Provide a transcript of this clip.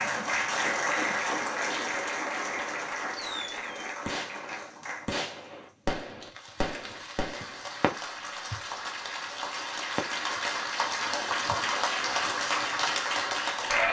(no speech)